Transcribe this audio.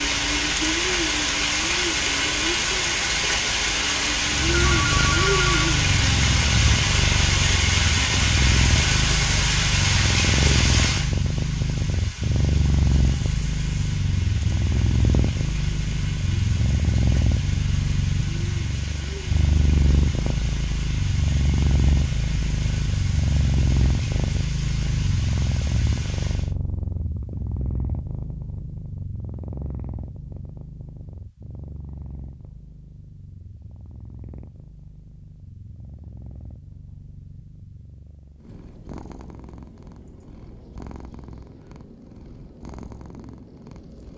(no speech)